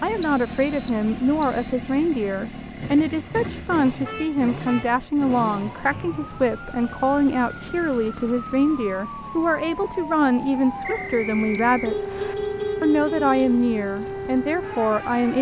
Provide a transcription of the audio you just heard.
I am not afraid of him, nor of his reindeer, and it is such fun to see him come dashing along, cracking his whip and calling out cheerily to his reindeer, who are able to run even swifter than we rabbits, or know that I am near, and therefore I am